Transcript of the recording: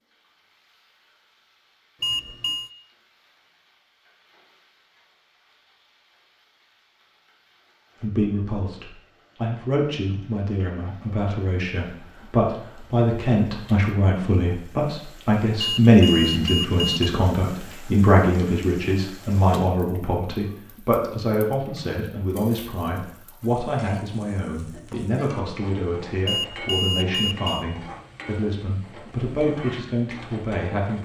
And being repulsed. I have wrote you, my dear Emma, about Horatio, but by the Kent I shall write fully, but I guess many reasons influenced his conduct in bragging of his riches and my honourable poverty. But as I have often said, and with honest pride, what I have is my own. It never cost the widow a tear, or the nation a farthing. At Lisbon, but a boat which is going to Torbay, having